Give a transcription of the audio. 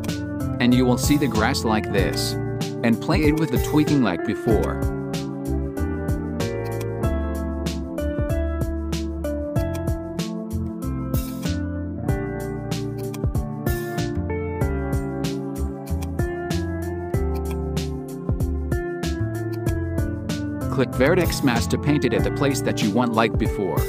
And you will see the grass like this. And play it with the tweaking like before. Click Vertex Mask to paint it at the place that you want like before.